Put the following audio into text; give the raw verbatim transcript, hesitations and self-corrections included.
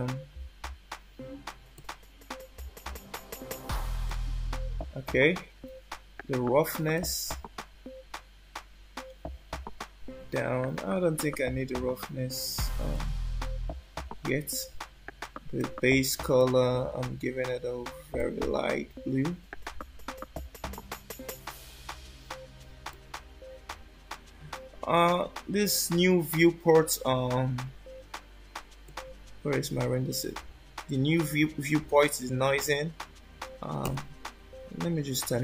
okay, the roughness down. I don't think I need the roughness um, yet. The base color, I'm giving it a very light blue. Uh, this new viewport, um, where is my render set? The new view viewport is noising. Um, let me just turn